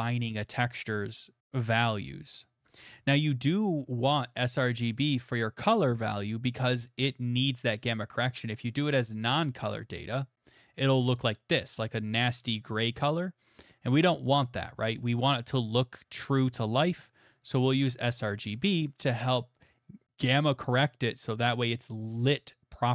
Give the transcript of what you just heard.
defining a texture's values. Now, you do want sRGB for your color value because it needs that gamma correction. If you do it as non-color data, it'll look like this, like a nasty gray color. And we don't want that, right? We want it to look true to life. So we'll use sRGB to help gamma correct it so that way it's lit